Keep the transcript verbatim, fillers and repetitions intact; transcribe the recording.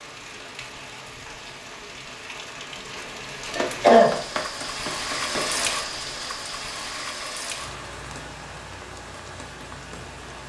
(no speech)